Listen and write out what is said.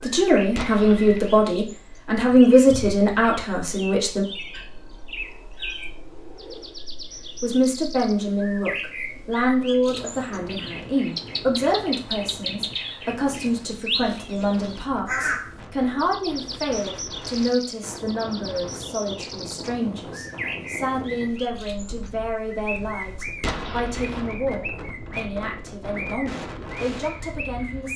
The jury, having viewed the body, and having visited an outhouse in which was Mr. Benjamin Rook, landlord of the Hand in Hand Inn. Observant persons, accustomed to frequent the London parks, can hardly have failed to notice the number of solitary strangers, sadly endeavouring to vary their lives by taking a walk, any active any longer. They jumped up again from the